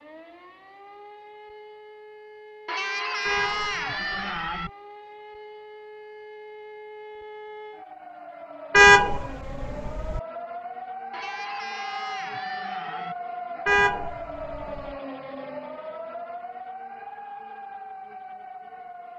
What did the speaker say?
(no speech)